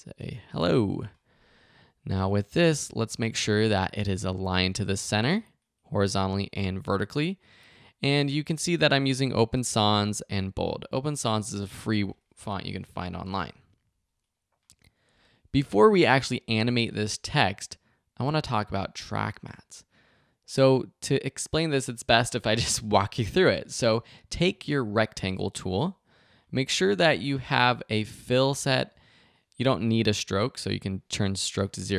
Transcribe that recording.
Say hello. Now with this, let's make sure that it is aligned to the center, horizontally and vertically. And you can see that I'm using Open Sans and Bold. Open Sans is a free font you can find online. Before we actually animate this text, I want to talk about track mats. So to explain this, it's best if I just walk you through it. So take your rectangle tool, make sure that you have a fill set. You don't need a stroke, so you can turn stroke to 0